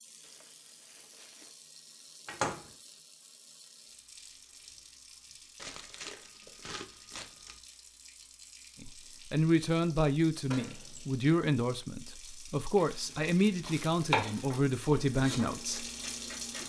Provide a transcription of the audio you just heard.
And returned by you to me, with your endorsement. Of course, I immediately counted him over the 40 banknotes.